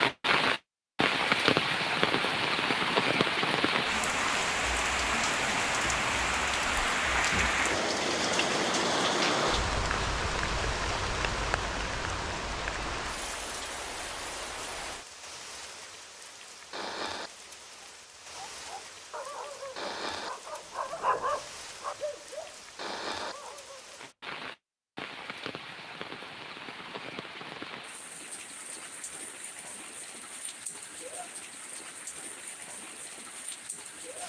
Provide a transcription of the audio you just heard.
(no speech)